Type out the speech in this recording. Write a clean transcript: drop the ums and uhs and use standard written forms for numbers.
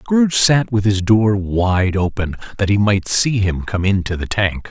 Scrooge sat with his door wide open, that he might see him come into the tank.